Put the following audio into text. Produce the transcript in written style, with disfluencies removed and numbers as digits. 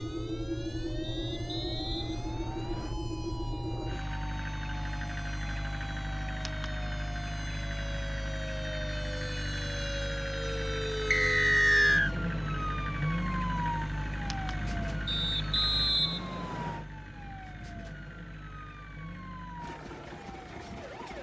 (no speech)